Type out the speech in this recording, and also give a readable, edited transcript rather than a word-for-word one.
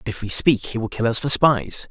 If we speak, he will kill us for spies.